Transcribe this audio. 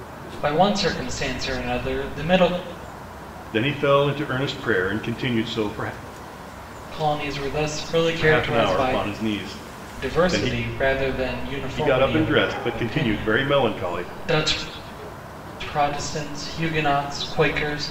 By one circumstance or another, the middle... Then he fell into earnest prayer and continued so for colonies were thus really characterized by upon his knees. Diversity rather than uniformity. He got up and dressed, but continued very melancholy. Dutch Protestants, Huguenots, Quakers,